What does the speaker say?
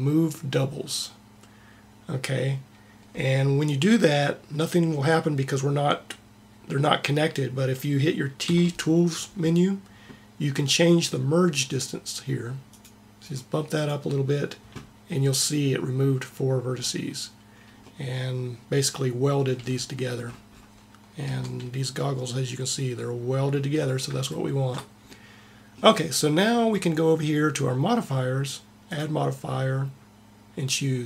move doubles. Okay, and when you do that, nothing will happen because they're not connected. But if you hit your T tools menu, you can change the merge distance here. So just bump that up a little bit, and you'll see it removed 4 vertices and basically welded these together. And these goggles, as you can see, they're welded together, so that's what we want. Okay, so now we can go over here to our modifiers, add modifier, and choose